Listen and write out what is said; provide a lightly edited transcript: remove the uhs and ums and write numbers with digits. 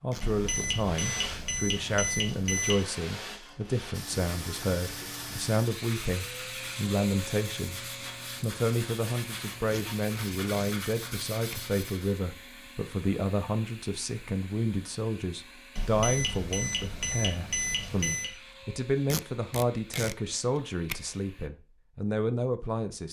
After a little time, through the shouting and rejoicing, a different sound was heard, a sound of weeping and lamentation, not only for the hundreds of brave men who were lying dead beside the fatal river, but for the other hundreds of sick and wounded soldiers, dying for want of care from them. It had been meant for the hardy Turkish soldiery to sleep in, and there were no appliances